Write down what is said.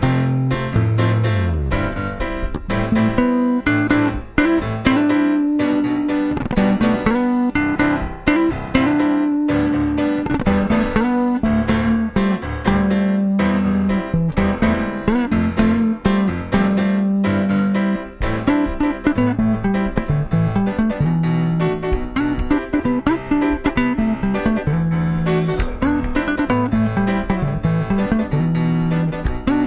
(no speech)